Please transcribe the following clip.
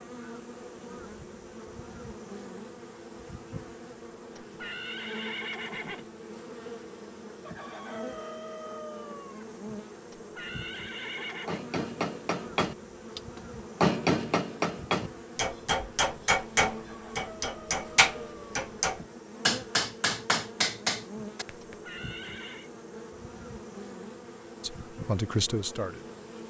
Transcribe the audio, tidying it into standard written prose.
Monte Cristo started.